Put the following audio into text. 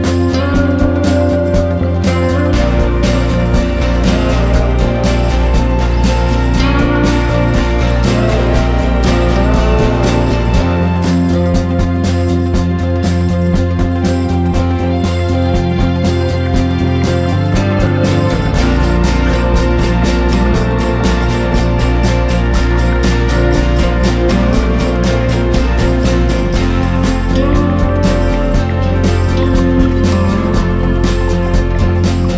(no speech)